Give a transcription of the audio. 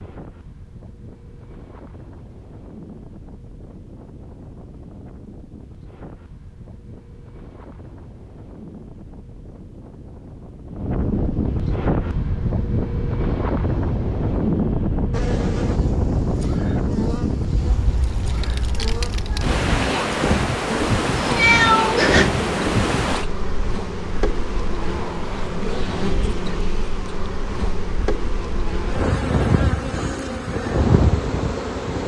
(no speech)